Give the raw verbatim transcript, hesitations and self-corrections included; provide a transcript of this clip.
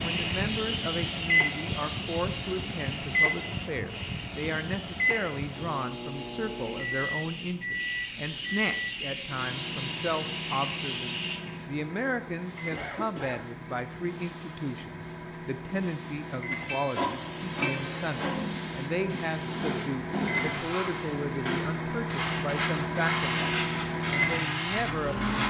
When the members of a community are forced to attend to public affairs, they are necessarily drawn from the circle of their own interests and snatched at times from self-observation. The Americans have combated by free institutions the tendency of equality in Sunday, and they have subdued the political liberty unpurchased by some sacrifice, and they never